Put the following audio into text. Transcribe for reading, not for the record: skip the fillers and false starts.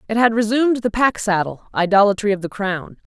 It had resumed the pack saddle, idolatry of the crown,